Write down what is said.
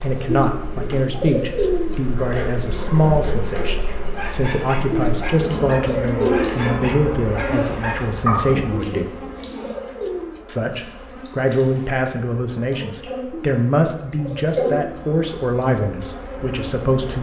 And it cannot, like inner speech, be regarded as a small sensation, since it occupies just as large an area in the visual field as the actual sensation would do. Such gradually pass into hallucinations. There must be just that force or liveliness which is supposed to